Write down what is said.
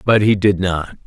But he did not.